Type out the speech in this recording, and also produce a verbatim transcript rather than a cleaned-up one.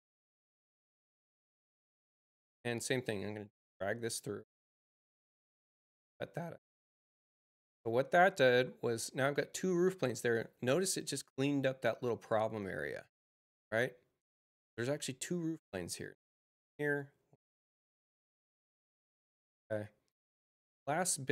And same thing, I'm gonna drag this through. Cut that. So what that did was now I've got two roof planes there. Notice it just cleaned up that little problem area, right? There's actually two roof planes here. Here. Okay. Last bit.